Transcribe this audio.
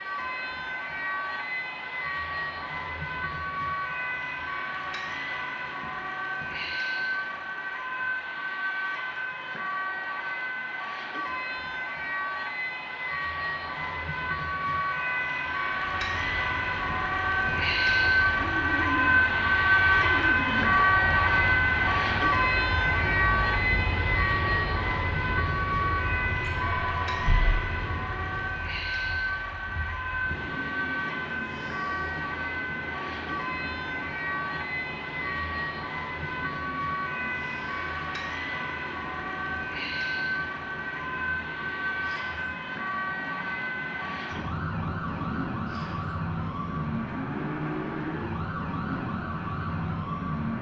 (no speech)